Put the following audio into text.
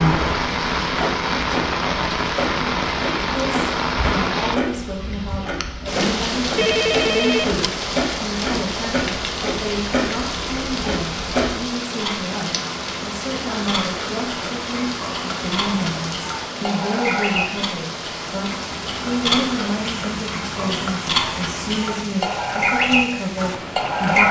Yes, I've already spoken about it. The importance of getting food no matter the temperature is a lifetime dream. Even seeing light, a certain amount of fresh produce after monuments can very good recovery. But there's always a minor symptom of poison as soon as you, as the cleaner cover, you bump